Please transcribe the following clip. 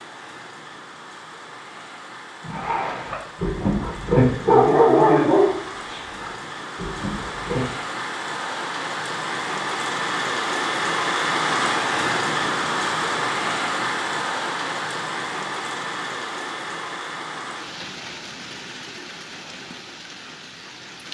(no speech)